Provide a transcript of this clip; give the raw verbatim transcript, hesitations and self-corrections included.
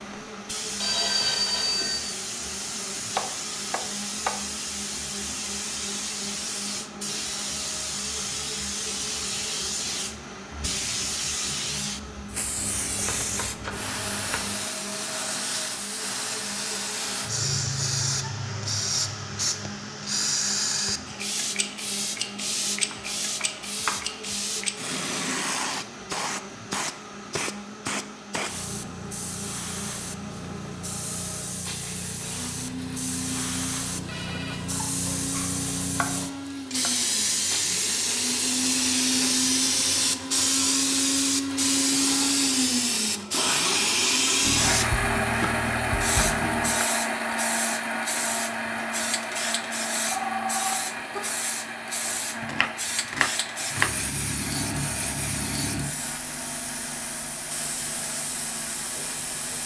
(no speech)